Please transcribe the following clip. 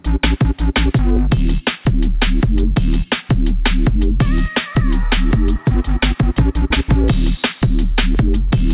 (no speech)